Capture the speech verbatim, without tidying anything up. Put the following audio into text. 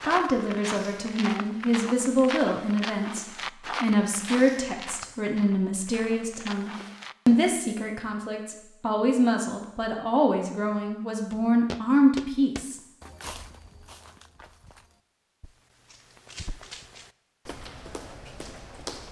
God delivers over to men his visible will in events, an obscure text written in a mysterious tongue. And this secret conflict, always muzzled but always growing, was born armed peace.